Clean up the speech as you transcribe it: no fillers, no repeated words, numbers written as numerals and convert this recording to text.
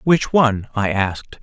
"Which one?" I asked.